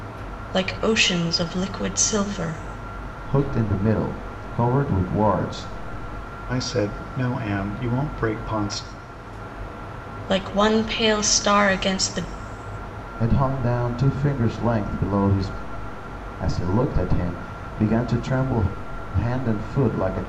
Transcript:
like oceans of liquid silver. Hooked in the middle, covered with warts. I said, no, Am, you won't break Ponce. Like one pale star against the... It hung down 2 fingers' length below his... As he looked at him, began to tremble hand and foot like a